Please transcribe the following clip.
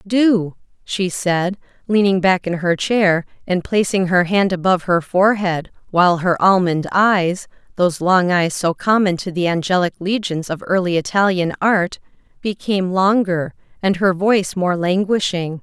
"Do," she said, leaning back in her chair and placing her hand above her forehead, while her almond eyes, those long eyes so common to the angelic legions of early Italian art, became longer and her voice more languishing.